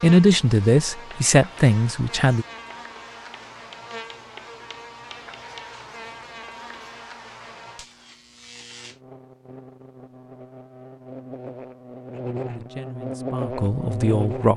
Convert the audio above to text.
In addition to this, he set things which had the genuine sparkle of the old rock.